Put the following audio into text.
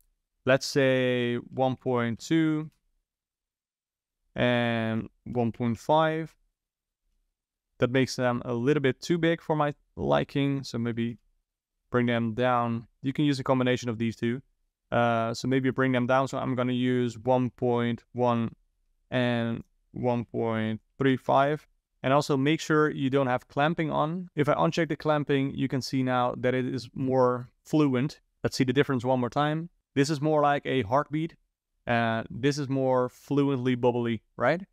let's say 1.2 and 1.5. That makes them a little bit too big for my liking, so maybe bring them down. You can use a combination of these two. So maybe bring them down. So I'm going to use 1.1 and 1.35. And also make sure you don't have clamping on. If I uncheck the clamping, you can see now that it is more fluent. Let's see the difference one more time. This is more like a heartbeat. And this is more fluently bubbly, right?